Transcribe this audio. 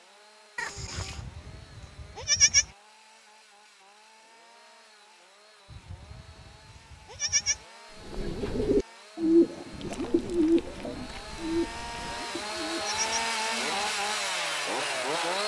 (no speech)